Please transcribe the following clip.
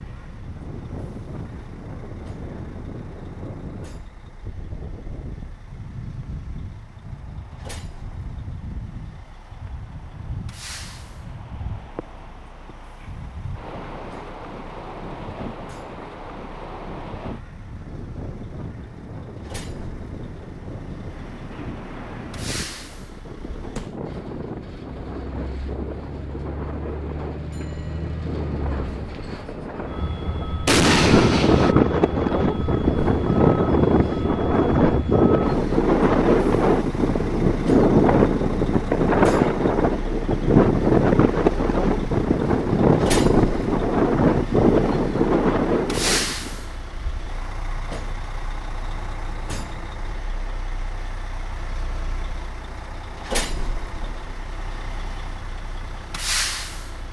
(no speech)